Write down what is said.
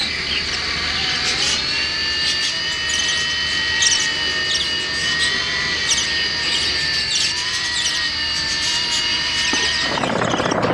(no speech)